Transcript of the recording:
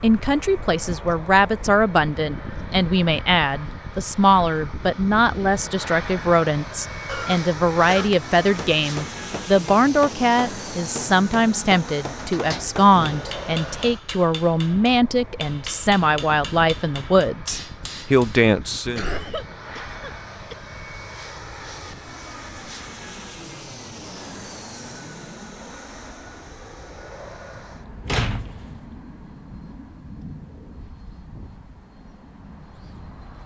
In country places where rabbits are abundant, and we may add, the smaller but not less destructive rodents, and a variety of feathered game, the barn door cat is sometimes tempted to abscond and take to a romantic and semi-wild life in the woods. He'll dance soon.